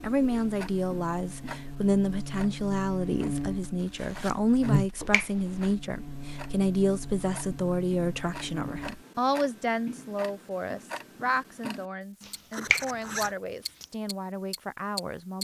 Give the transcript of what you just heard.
Every man's ideal lies within the potentialities of his nature, for only by expressing his nature can ideals possess authority or attraction over him. All was dense, low forests, rocks and thorns, and pouring waterways. Stand wide awake for hours,